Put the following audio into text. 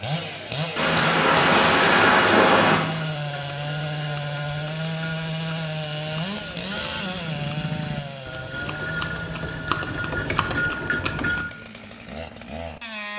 (no speech)